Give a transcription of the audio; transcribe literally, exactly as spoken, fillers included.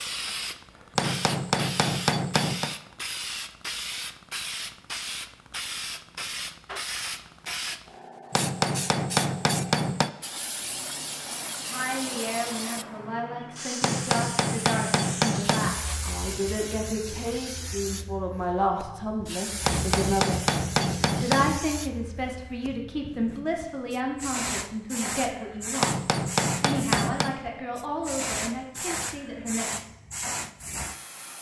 I didn't get a teaspoonful of my last tumbler. There's another. Did I think it is best for you to keep them blissfully unconscious until you get what you want? Anyhow, I like that girl all over, and I can't see that her neck